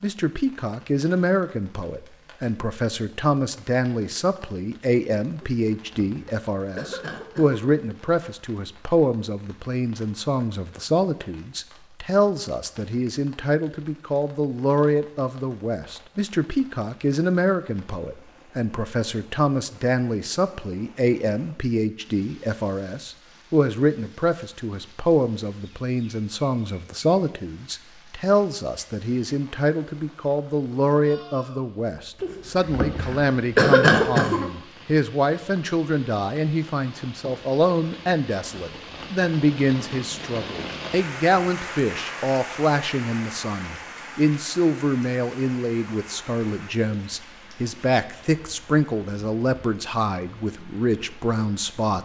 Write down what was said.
Mr. Peacock is an American poet, and Professor Thomas Danley Suppley, A.M., Ph.D., F.R.S., who has written a preface to his Poems of the Plains and Songs of the Solitudes, tells us that he is entitled to be called the Laureate of the West. Mr. Peacock is an American poet, and Professor Thomas Danley Suppley, A.M., Ph.D., F.R.S., who has written a preface to his Poems of the Plains and Songs of the Solitudes, tells us that he is entitled to be called the Laureate of the West. Suddenly, calamity comes upon him. His wife and children die, and he finds himself alone and desolate. Then begins his struggle. A gallant fish, all flashing in the sun, in silver mail inlaid with scarlet gems, his back thick sprinkled as a leopard's hide with rich brown spots.